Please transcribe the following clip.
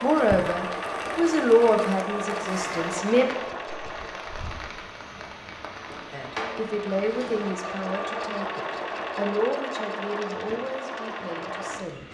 Moreover, it was a law of Haddon's existence that if it lay within his power to take it, a law which had led him always deeply into sin.